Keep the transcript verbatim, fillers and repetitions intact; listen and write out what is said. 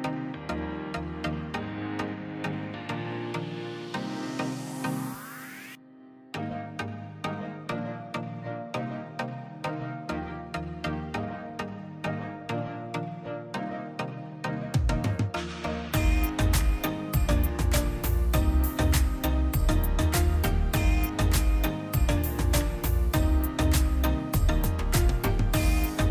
(no speech)